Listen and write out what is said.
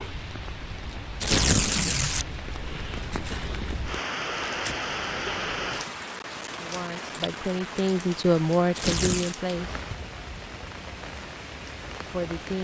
Wants by putting things into a more convenient place for the king.